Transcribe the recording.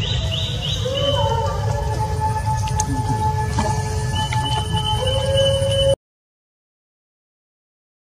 (no speech)